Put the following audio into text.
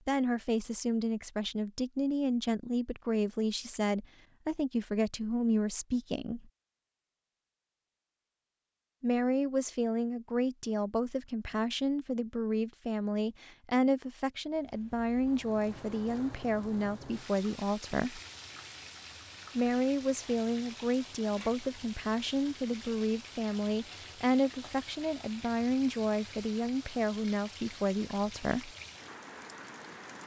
Then her face assumed an expression of dignity, and gently but gravely she said, "I think you forget to whom you are speaking." Mary was feeling a great deal both of compassion for the bereaved family and of affectionate, admiring joy for the young pair who knelt before the altar. Mary was feeling a great deal both of compassion for the bereaved family and of affectionate, admiring joy for the young pair who knelt before the altar.